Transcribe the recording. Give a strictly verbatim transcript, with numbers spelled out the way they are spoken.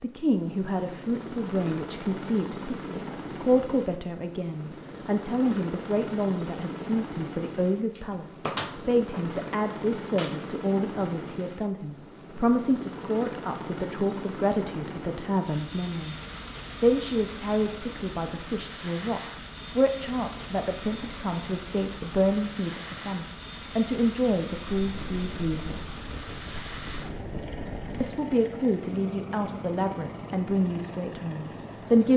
The King, who had a fruitful brain which conceived quickly, called Courbetta again, and telling him the great longing that had seized him for the Ogre's palace, begged him to add this service to all the others he had done him, promising to score it up with the talks of gratitude at the Tavern of Memory. Then she was carried quickly by the fish to a rock, where it chanced that the Prince had come to escape the burning heat of the summit, and to enjoy the cool sea breezes. This will be a clue to lead you out of the labyrinth and bring you straight home. Then give